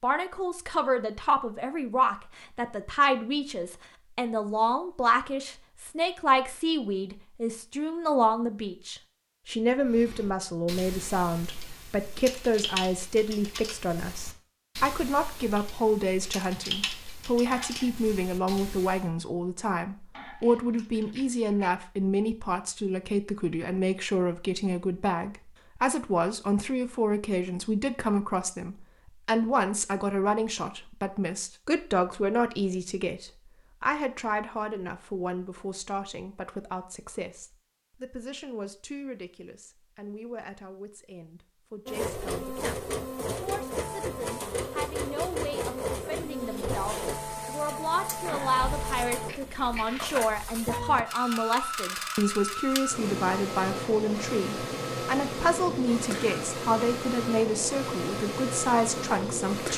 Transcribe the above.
Barnacles cover the top of every rock that the tide reaches, and the long, blackish, snake-like seaweed is strewn along the beach. She never moved a muscle or made a sound, but kept those eyes steadily fixed on us. I could not give up whole days to hunting, for we had to keep moving along with the wagons all the time, or it would have been easy enough in many parts to locate the kudu and make sure of getting a good bag. As it was, on 3 or 4 occasions we did come across them, and once I got a running shot, but missed. Good dogs were not easy to get. I had tried hard enough for one before starting, but without success. The position was too ridiculous, and we were at our wits' end, for Jess held the camp. Forced citizens, having no way of defending themselves, were obliged to allow the pirates to come on shore and depart unmolested. This was curiously divided by a fallen tree, and it puzzled me to guess how they could have made a circle with a good-sized trunk some